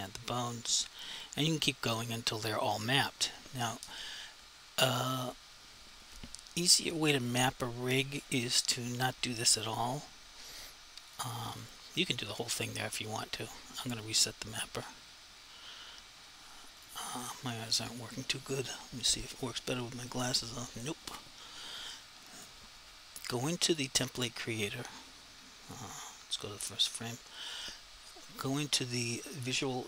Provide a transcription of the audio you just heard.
and the bones, and you can keep going until they're all mapped. Now, easier way to map a rig is to not do this at all. You can do the whole thing there if you want to. I'm going to reset the mapper. My eyes aren't working too good. Let me see if it works better with my glasses on. Nope. Go into the template creator. Let's go to the first frame. Go into the visual